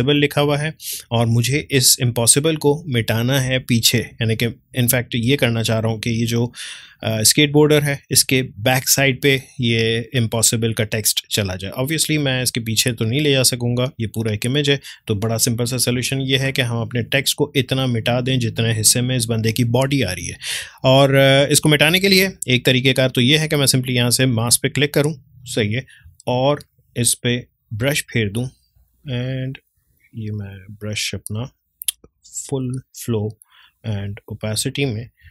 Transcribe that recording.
लिखा हुआ है और मुझे इस इम्पॉसिबल को मिटाना है पीछे, यानी कि इनफैक्ट ये करना चाह रहा हूँ कि ये जो स्केटबोर्डर है इसके बैक साइड पे ये इम्पॉसिबल का टेक्स्ट चला जाए। ऑब्वियसली मैं इसके पीछे तो नहीं ले जा सकूँगा, ये पूरा एक इमेज है, तो बड़ा सिंपल सा सोल्यूशन ये है कि हम अपने टेक्स्ट को इतना मिटा दें जितने हिस्से में इस बंदे की बॉडी आ रही है। और इसको मिटाने के लिए एक तरीक़ेकार तो ये है कि मैं सिंपली यहाँ से मास्क पे क्लिक करूँ, सही है, और इस पे ब्रश फेर दूँ एंड ये मैं ब्रश अपना फुल फ्लो एंड ओपेसिटी में